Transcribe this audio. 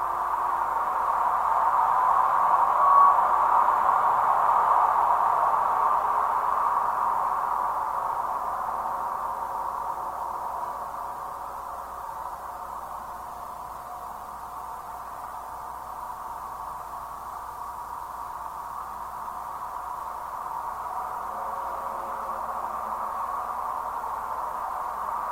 (no speech)